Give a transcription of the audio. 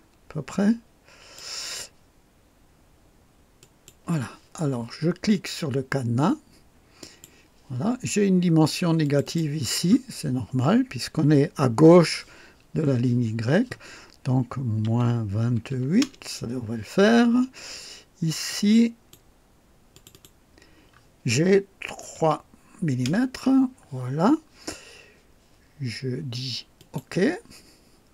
à peu près. Voilà, alors je clique sur le cadenas. Voilà, j'ai une dimension négative ici, c'est normal, puisqu'on est à gauche de la ligne Y. Donc, moins 28, ça devrait le faire. Ici, j'ai 3 mm. Voilà. Je dis OK.